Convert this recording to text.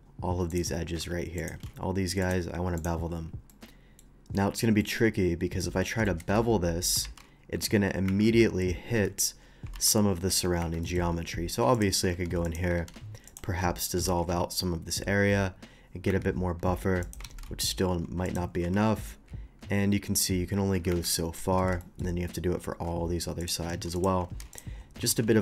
all of these edges right here. All these guys, I want to bevel them. Now it's going to be tricky because if I try to bevel this, it's going to immediately hit some of the surrounding geometry. So obviously I could go in here, perhaps dissolve out some of this area and get a bit more buffer, which still might not be enough. And you can see you can only go so far, and then you have to do it for all these other sides as well. Just a bit of